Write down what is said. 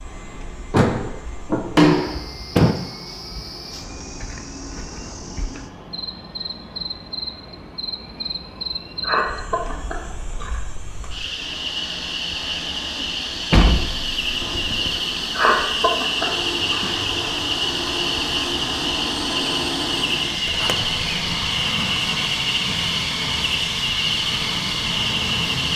(no speech)